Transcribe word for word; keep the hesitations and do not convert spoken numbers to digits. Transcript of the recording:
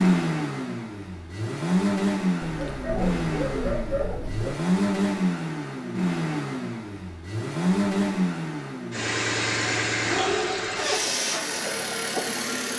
(no speech)